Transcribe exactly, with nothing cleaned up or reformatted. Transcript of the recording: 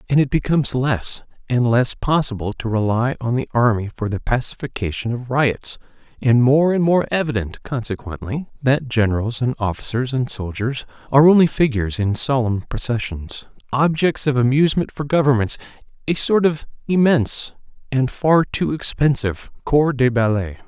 and it becomes less and less possible to rely on the army for the pacification of riots, and more and more evident, consequently, that generals and officers and soldiers are only figures in solemn processions, objects of amusement for governments, a sort of immense and far too expensive corps de ballet.